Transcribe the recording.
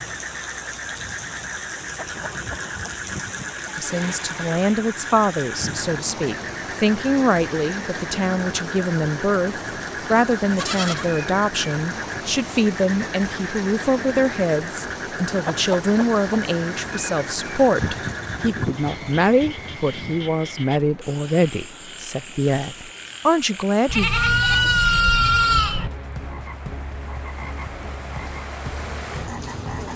To the land of its fathers, so to speak, thinking rightly that the town which had given them birth, rather than the town of their adoption, should feed them and keep a roof over their heads until the children were of an age for self-support. He could not marry, for he was married already, said the ad. Aren't you glad you...